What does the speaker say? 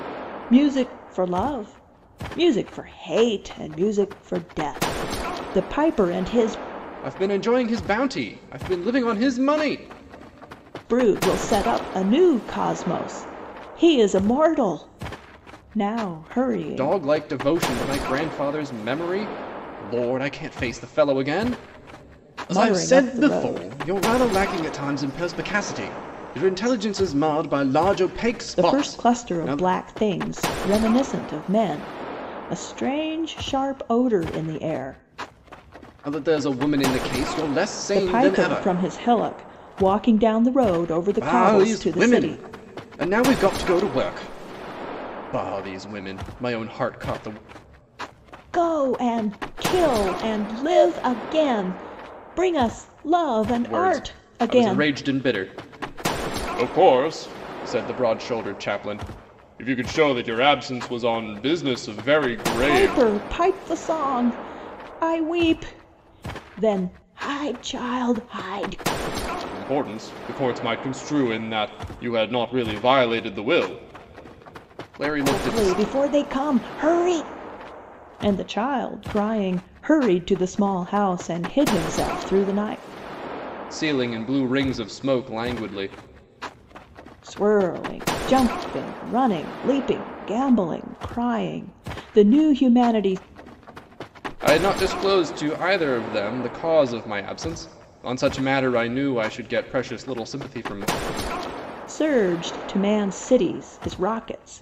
Music for love, music for hate, and music for death. The piper and his... I've been enjoying his bounty. I've been living on his money. Brood will set up a new cosmos. He is immortal. Now, hurrying. Dog-like devotion to my grandfather's memory? Lord, I can't face the fellow again. As I've said before, you're rather lacking at times in perspicacity. Your intelligence is marred by large opaque spots. The first cluster of black things, reminiscent of men. A strange, sharp odor in the air. Now that there's a woman in the case, you're less sane than ever. The piper from his hillock, walking down the road over the cobbles to the city. And now we've got to go to work. Bah, these women. My own heart caught the... Go and kill and live again. Bring us love and art again. I was enraged and bitter. Of course, said the broad-shouldered chaplain. If you could show that your absence was on business of very grave... Piper, pipe the song. I weep. Then, hide, child, hide. Importance, the courts might construe in that you had not really violated the will. Larry looked at... Before they come, hurry! And the child, crying, hurried to the small house and hid himself through the night. Ceiling in blue rings of smoke languidly. Swirling, jumping, running, leaping, gambling, crying. The new humanity... I had not disclosed to either of them the cause of my absence. On such a matter I knew I should get precious little sympathy from them. Surged to man's cities, his rockets,